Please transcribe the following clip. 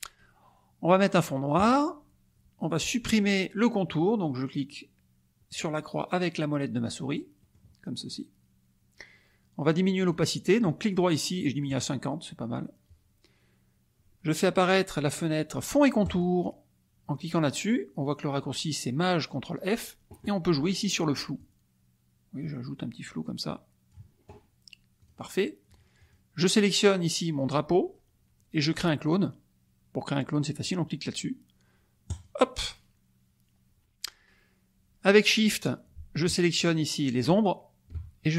On va mettre un fond noir, on va supprimer le contour, donc je clique sur la croix avec la molette de ma souris, comme ceci. On va diminuer l'opacité, donc clic droit ici et je diminue à 50, c'est pas mal. Je fais apparaître la fenêtre fond et contour, en cliquant là-dessus, on voit que le raccourci c'est Maj CTRL F, et on peut jouer ici sur le flou. Oui, j'ajoute un petit flou comme ça. Parfait. Je sélectionne ici mon drapeau, et je crée un clone. Pour créer un clone, c'est facile, on clique là-dessus. Hop. Avec Shift, je sélectionne ici les ombres,